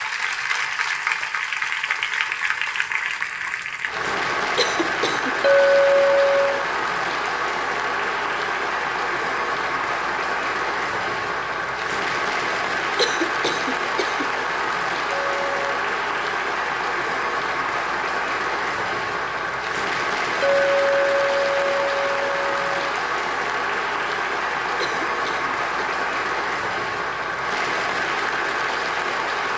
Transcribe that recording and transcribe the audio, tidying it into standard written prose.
(no speech)